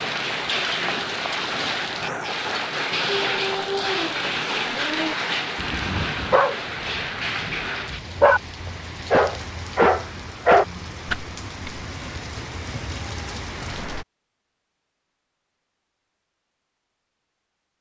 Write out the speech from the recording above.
(no speech)